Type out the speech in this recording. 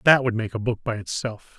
That would make a book by itself.